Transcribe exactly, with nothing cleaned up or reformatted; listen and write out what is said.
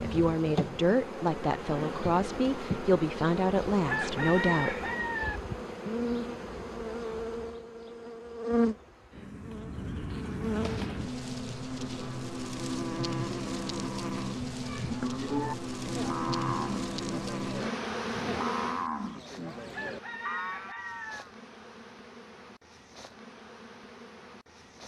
If you are made of dirt, like that fellow Crosby, you'll be found out at last, no doubt.